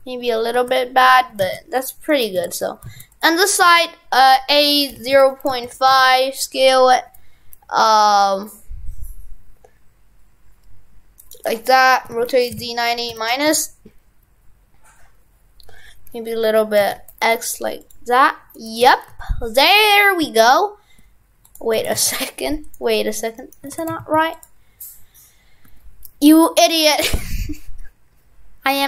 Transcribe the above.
maybe a little bit bad, but that's pretty good. So on the side, a 0.5 scale, like that. Rotate Z90 minus, maybe a little bit X like that. Yep, there we go. Wait a second. Is that not right? You idiot. I am